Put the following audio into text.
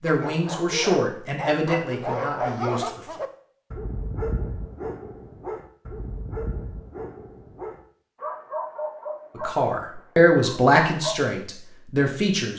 Their wings were short and evidently could not be used for flight. A car. Their hair was black and straight. Their features